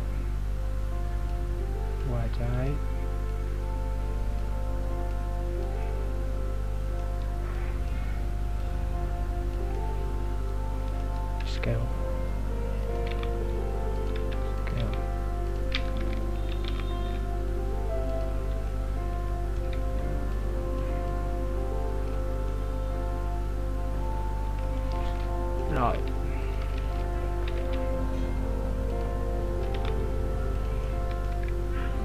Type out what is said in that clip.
qua trái, scale, rồi.